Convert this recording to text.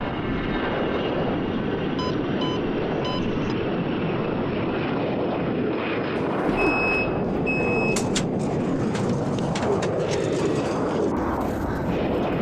(no speech)